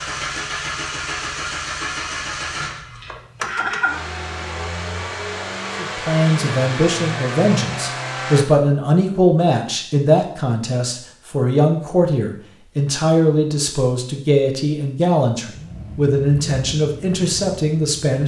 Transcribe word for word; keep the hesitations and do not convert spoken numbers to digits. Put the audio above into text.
Plans of ambition or vengeance was but an unequal match in that contest for a young courtier entirely disposed to gaiety and gallantry, with an intention of intercepting the Spanish